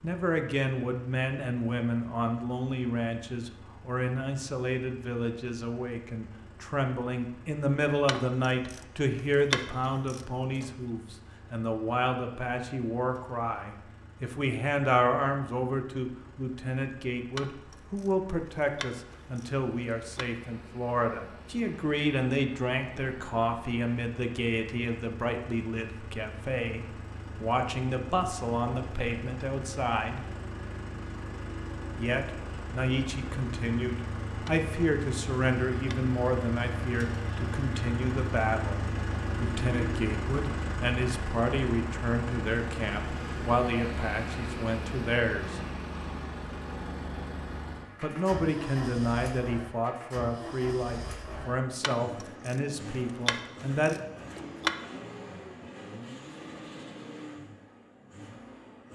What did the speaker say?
Never again would men and women on lonely ranches or in isolated villages awaken, trembling in the middle of the night to hear the pound of ponies' hoofs and the wild Apache war cry. If we hand our arms over to Lieutenant Gatewood, who will protect us until we are safe in Florida? She agreed, and they drank their coffee amid the gaiety of the brightly lit cafe, watching the bustle on the pavement outside. Yet, Naiche continued, I fear to surrender even more than I fear to continue the battle. Lieutenant Gatewood and his party returned to their camp, while the Apaches went to theirs. But nobody can deny that he fought for a free life for himself and his people, and that